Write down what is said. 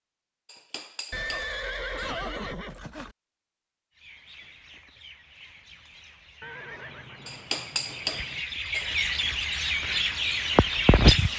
(no speech)